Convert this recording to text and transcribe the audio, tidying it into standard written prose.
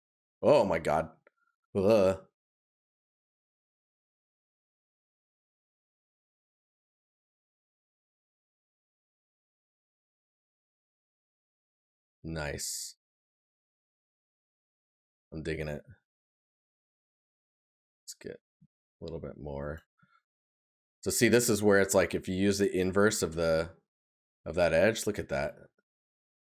Oh my god. Ugh. Nice. I'm digging it. Let's get a little bit more. So see, this is where it's like if you use the inverse of that edge, look at that.